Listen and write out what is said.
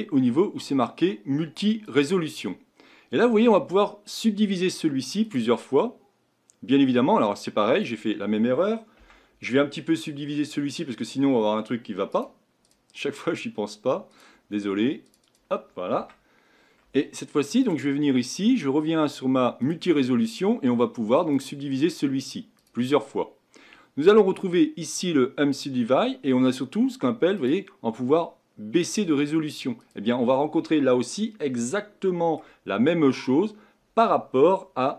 au niveau où c'est marqué multi-résolution. Et là, vous voyez, on va pouvoir subdiviser celui-ci plusieurs fois. Bien évidemment, alors c'est pareil, j'ai fait la même erreur. Je vais un petit peu subdiviser celui-ci parce que sinon on va avoir un truc qui ne va pas. Chaque fois, je n'y pense pas. Désolé. Hop, voilà. Et cette fois-ci, donc je vais venir ici, je reviens sur ma multi-résolution et on va pouvoir donc subdiviser celui-ci plusieurs fois. Nous allons retrouver ici le mSubdivide et on a surtout ce qu'on appelle, vous voyez, en pouvoir baisser de résolution. Eh bien, on va rencontrer là aussi exactement la même chose par rapport à